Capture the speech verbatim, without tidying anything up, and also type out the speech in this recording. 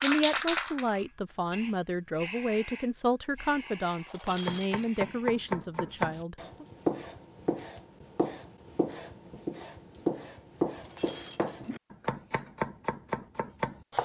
In the utmost delight the fond mother drove away to consult her confidants upon the name and decorations of the child.